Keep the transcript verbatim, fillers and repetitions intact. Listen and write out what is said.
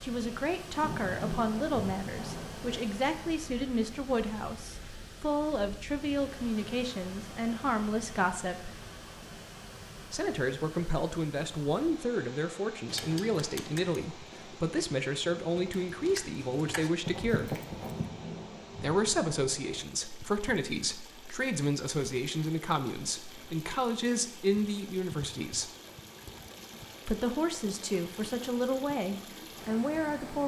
She was a great talker upon little matters, which exactly suited Mister Woodhouse, full of trivial communications and harmless gossip. Senators were compelled to invest one-third of their fortunes in real estate in Italy, but this measure served only to increase the evil which they wished to cure. There were sub-associations, fraternities, tradesmen's associations in the communes, in colleges, in the universities. Put the horses to for such a little way, and where are the poor